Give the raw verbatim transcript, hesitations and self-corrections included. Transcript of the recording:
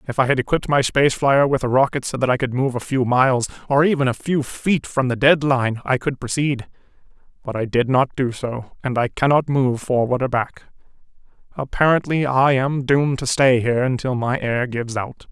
If I had equipped my space flyer with a rocket so that I could move a few miles, or even a few feet from the deadline, I could proceed. But I did not do so, and I cannot move forward or back. Apparently I am doomed to stay here until my air gives out.